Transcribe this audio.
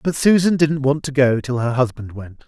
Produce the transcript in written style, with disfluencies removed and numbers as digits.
But Susan didn't want to go till her husband went.